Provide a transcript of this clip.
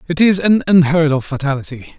It is an unheard of fatality.